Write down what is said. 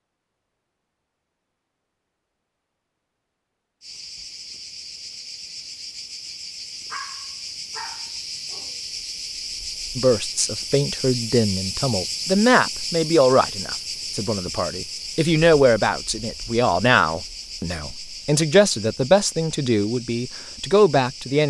Bursts of faint-heard din and tumult. "The map may be all right enough," said one of the party, "if you know whereabouts in it we are now," and suggested that the best thing to do would be to go back to the